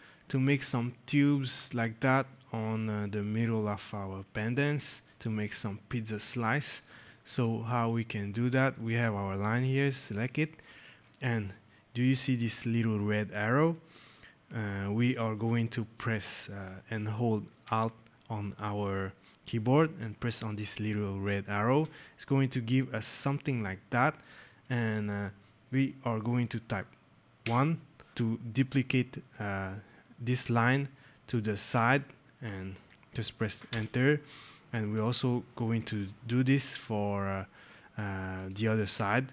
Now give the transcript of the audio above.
to make some tubes like that on the middle of our pendants to make some pizza slice. So how we can do that, we have our line here, select it, and do you see this little red arrow? We are going to press and hold Alt on our keyboard and press on this little red arrow. It's going to give us something like that, and we are going to type 1 to duplicate this line to the side, and just press enter. And we're also going to do this for the other side.